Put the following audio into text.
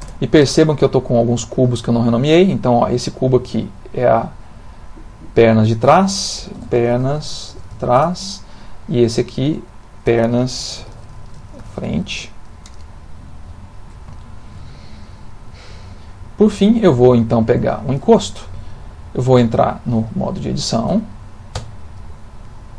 E percebam que eu estou com alguns cubos que eu não renomeei. Então, ó, esse cubo aqui é a pernas de trás, pernas, trás, e esse aqui, pernas, frente. Por fim, eu vou então pegar um encosto. Eu vou entrar no modo de edição.